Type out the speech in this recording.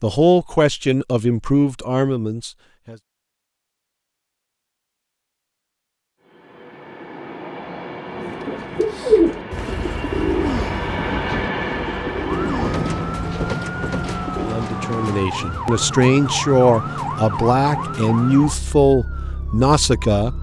The whole question of improved armaments has determination. On a strange shore, a black and youthful Nausicaa